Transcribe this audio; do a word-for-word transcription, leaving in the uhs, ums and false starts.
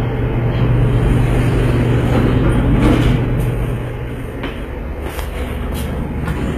(no speech)